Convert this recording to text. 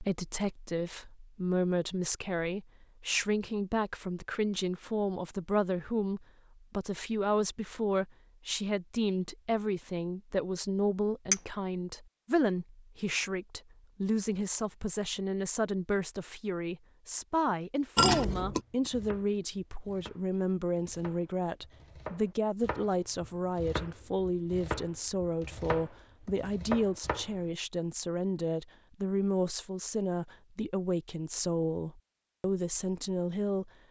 "A detective!" murmured Miss Carey, shrinking back from the cringing form of the brother whom, but a few hours before, she had deemed everything that was noble and kind. "Villain!" he shrieked, losing his self possession in a sudden burst of fury. "Spy! Informer!" Into the reed he poured remembrance and regret, the gathered lights of riot and folly lived and sorrowed for, the ideals cherished and surrendered, the remorseful sinner, the awakened soul. Oh, the sentinel hill!